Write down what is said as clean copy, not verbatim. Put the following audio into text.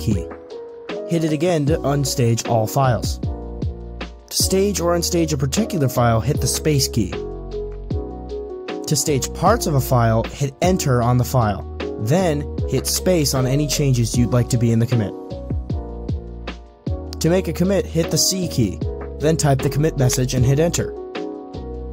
key. Hit it again to unstage all files. To stage or unstage a particular file, hit the space key. To stage parts of a file, hit Enter on the file. Then, hit space on any changes you'd like to be in the commit. To make a commit, hit the C key. Then type the commit message and hit Enter.